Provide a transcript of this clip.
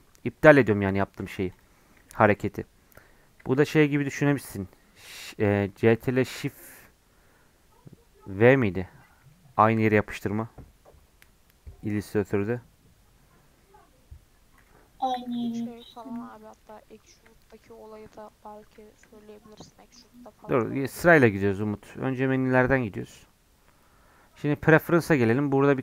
İptal ediyorum yani yaptığım şeyi. Hareketi. Bu da şey gibi düşünebilirsin. CTRL Shift V miydi? Aynı yere yapıştırma. İllüstratörde. Aynı yere falan abi, hatta Extrude'daki olayı da belki söyleyebilirsin. Extrude'da falan. Dur, sırayla gidiyoruz Umut. Önce menülerden gidiyoruz. Şimdi Preference'a gelelim. Burada bir